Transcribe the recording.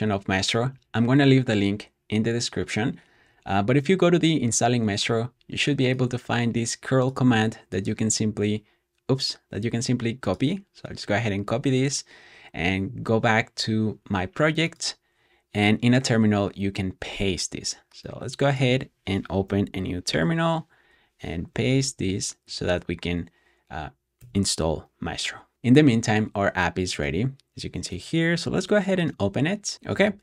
of Maestro. I'm going to leave the link in the description. But if you go to the installing Maestro, you should be able to find this curl command that you can simply, copy. So I'll just go ahead and copy this and go back to my project. And in a terminal, you can paste this. So let's go ahead and open a new terminal and paste this so that we can install Maestro. In the meantime, our app is ready, as you can see here. So let's go ahead and open it. Okay,